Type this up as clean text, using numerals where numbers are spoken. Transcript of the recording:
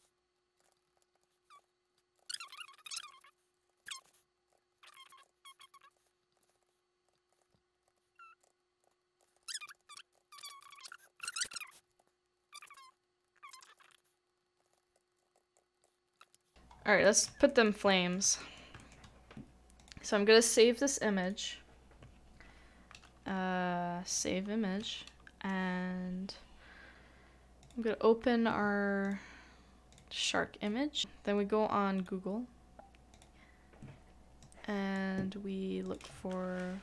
Alright, let's put them flames. So I'm gonna save this image. Save image. And I'm gonna open our shark image. Then we go on Google. And we look for